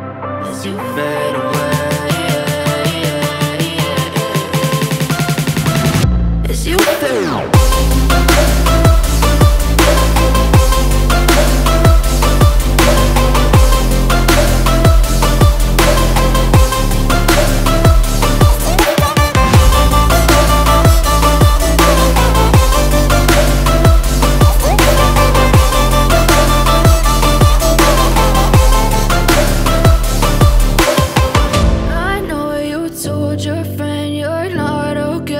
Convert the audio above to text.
as you fade away, as you fade away. Your friend, you're not okay.